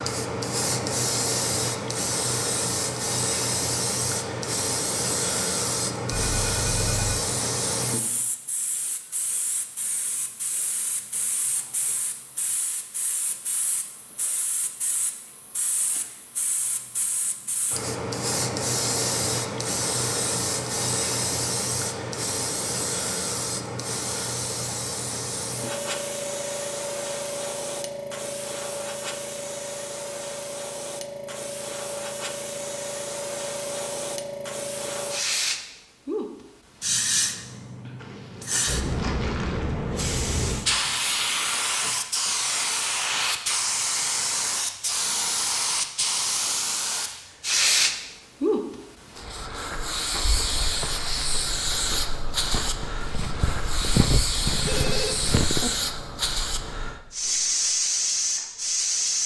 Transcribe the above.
(no speech)